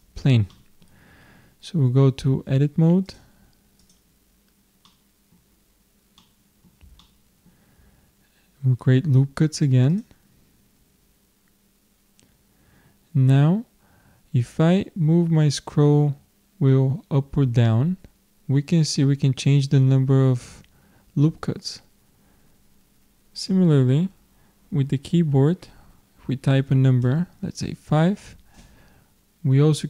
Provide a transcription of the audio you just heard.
plane. So we'll go to edit mode. We'll create loop cuts again. Now, if I move my scroll wheel up or down, we can see we can change the number of loop cuts. Similarly, with the keyboard, if we type a number, let's say 5, we also